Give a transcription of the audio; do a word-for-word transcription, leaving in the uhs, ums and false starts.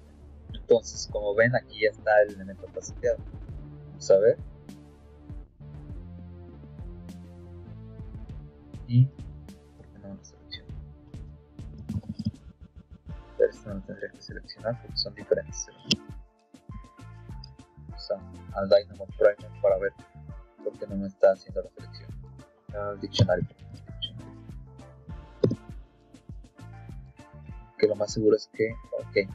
Entonces, como ven, aquí ya está el elemento faceteado. Vamos a ver. Y ¿por qué no lo selecciono? Pero esto no lo tendría que seleccionar porque son diferentes elementos. Vamos a, al Dynamo Primer para ver por qué no me está haciendo la selección. Al diccionario. Que lo más seguro es que, ok,